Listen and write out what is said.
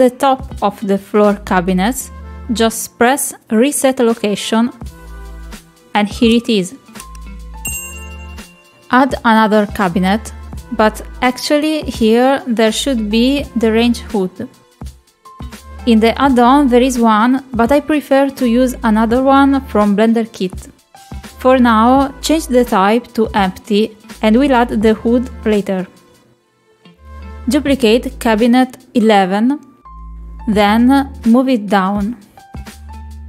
the top of the floor cabinets, just press Reset Location and here it is. Add another cabinet, but actually here there should be the range hood. In the add-on there is one, but I prefer to use another one from Blender Kit. For now, change the type to empty and we'll add the hood later. Duplicate cabinet 11, then move it down.